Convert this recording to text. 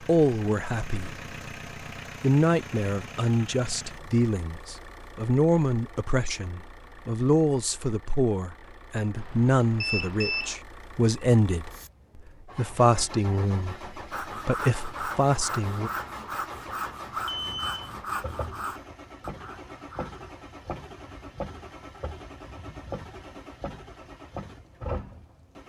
All were happy. The nightmare of unjust dealings, of Norman oppression, of laws for the poor and none for the rich, was ended. The fasting room. But if fasting were...